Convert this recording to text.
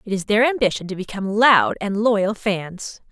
It is their ambition to become loud and loyal fans.